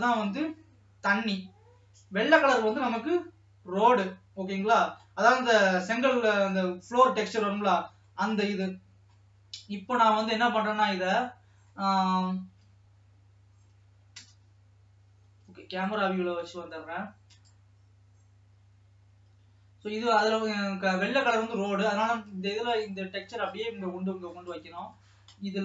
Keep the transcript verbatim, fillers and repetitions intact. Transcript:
தான் வந்து தண்ணி. வெள்ளை கலர் வந்து நமக்கு ரோடு. ஓகேங்களா, அதாவது இந்த செங்கல் அந்த ஃப்ளோர் டெக்ஸ்சர் வரும்ல அந்த இது. இப்போ நான் வந்து என்ன பண்றேன்னா இத ஓகே கேமரா வியூல வச்சு வந்துடுறேன். ஸோ இது அதுல வெள்ளை கலர் வந்து ரோடு, அதனால இந்த இதுல இந்த டெக்ஸ்சர் அப்படியே இங்க கொண்டு இங்க கொண்டு வைக்கணும். இதுல